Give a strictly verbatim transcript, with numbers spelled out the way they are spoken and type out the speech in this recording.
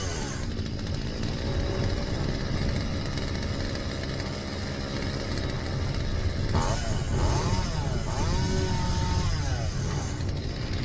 (no speech)